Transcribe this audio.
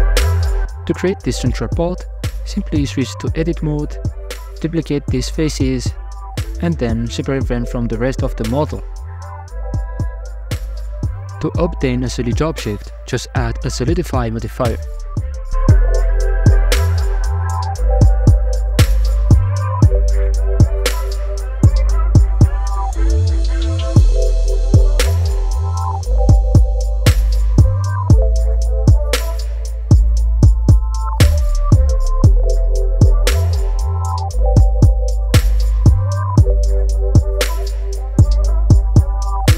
To create this central part, simply switch to edit mode, duplicate these faces, and then separate them from the rest of the model. To obtain a solid object, just add a solidify modifier.